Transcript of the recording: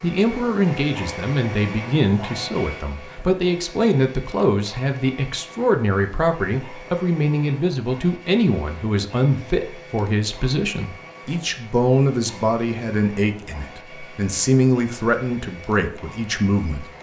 The emperor engages them and they begin to sew at them, but they explain that the clothes have the extraordinary property of remaining invisible to anyone who is unfit for his position. Each bone of his body had an ache in it, and seemingly threatened to break with each movement.